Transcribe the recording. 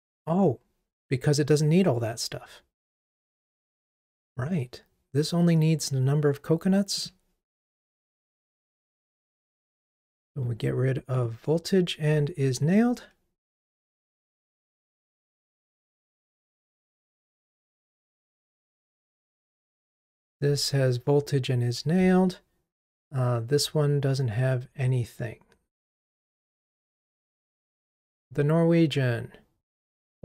Oh, because it doesn't need all that stuff. Right. This only needs the number of coconuts. So we get rid of voltage and is nailed. This has voltage and is nailed. This one doesn't have anything. The Norwegian.